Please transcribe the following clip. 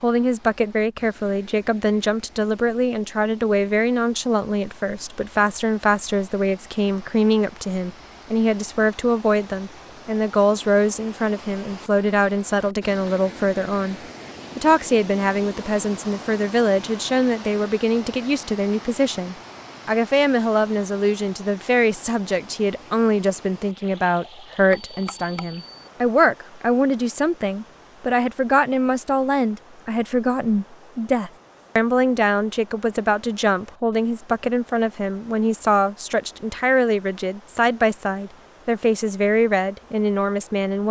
Holding his bucket very carefully, Jacob then jumped deliberately and trotted away very nonchalantly at first, but faster and faster as the waves came creaming up to him, and he had to swerve to avoid them, and the gulls rose in front of him and floated out and settled again a little further on. The talks he had been having with the peasants in the further village had shown that they were beginning to get used to their new position. Agafea Mikhailovna's allusion to the very subject he had only just been thinking about hurt and stung him. I want to do something, but I had forgotten it must all end. I had forgotten death. Scrambling down, Jacob was about to jump, holding his bucket in front of him, when he saw, stretched entirely rigid, side by side, their faces very red, an enormous man and woman.